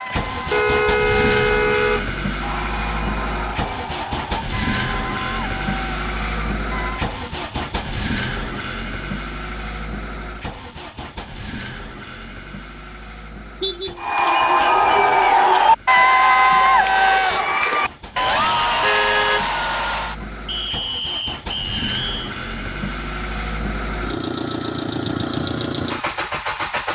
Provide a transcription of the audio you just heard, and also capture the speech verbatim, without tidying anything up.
(no speech)